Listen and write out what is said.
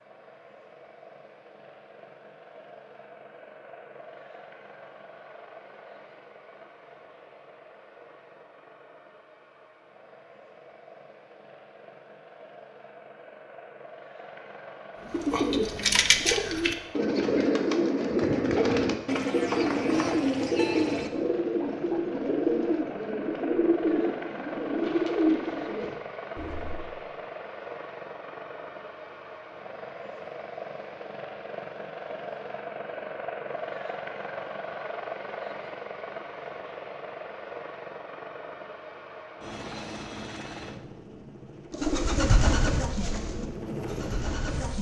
(no speech)